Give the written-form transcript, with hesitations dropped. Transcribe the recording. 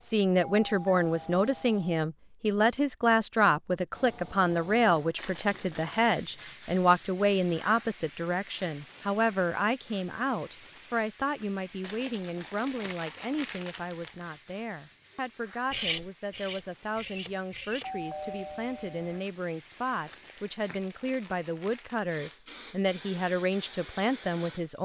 Seeing that Winterbourne was noticing him, he let his glass drop with a click upon the rail which protected the hedge, and walked away in the opposite direction. However, I came out, for I thought you might be waiting and grumbling like anything if I was not there. What I had forgotten was that there was 1,000 young fir trees to be planted in a neighboring spot, which had been cleared by the woodcutters, and that he had arranged to plant them with his own